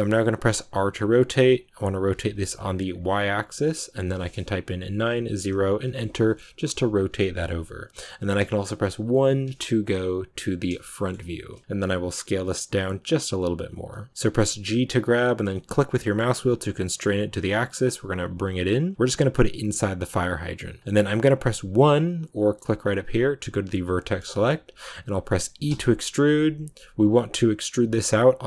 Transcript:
I'm now going to press R to rotate. I want to rotate this on the y-axis, and then I can type in 9, 0, and enter just to rotate that over. And then I can also press 1 to go to the front view. And then I will scale this down just a little bit more. So press G to grab, and then click with your mouse wheel to constrain it to the axis. We're going to bring it in. We're just going to put it inside the fire hydrant. And then I'm going to press 1 or click right up here to go to the vertex select, and I'll press E to extrude. We want to extrude this out